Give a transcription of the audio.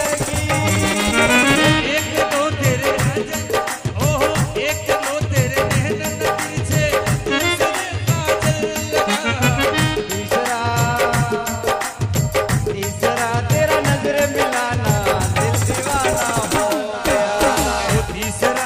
(no speech)